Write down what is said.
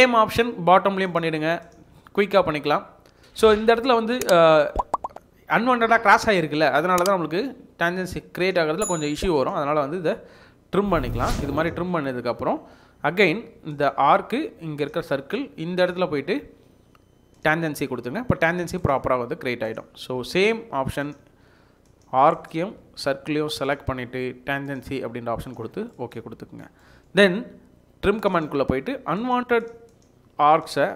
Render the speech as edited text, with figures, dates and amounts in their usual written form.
Same option பாட்டம்லேயும் பண்ணிவிடுங்க, குயிக்காக பண்ணிக்கலாம். ஸோ இந்த இடத்துல வந்து அன்வான்டாக கிராஸ் ஆகிருக்குல்ல, அதனால தான் நம்மளுக்கு டேஞ்சன்சி க்ரியேட் ஆகிறதுல கொஞ்சம் இஷ்யூ வரும். அதனால் வந்து இதை ட்ரிம் பண்ணிக்கலாம். இது மாதிரி ட்ரிம் பண்ணதுக்கப்புறம் அகைன் இந்த ஆர்க்கு இங்கே இருக்கிற சர்க்கிள் இந்த இடத்துல போயிட்டு டேஞ்சன்சி கொடுத்துருங்க. இப்போ டேஞ்சன்சி ப்ராப்பராக வந்து க்ரியேட் ஆகிடும். ஸோ சேம் ஆப்ஷன் ஆர்க்கையும் சர்க்கிளையும் செலக்ட் பண்ணிவிட்டு டேஞ்சன்சி அப்படின்ற ஆப்ஷன் கொடுத்து ஓகே கொடுத்துக்குங்க. தென் ட்ரிம் கமாண்ட்குள்ளே போயிட்டு அன்வான்ட் ஆர்க்ஸை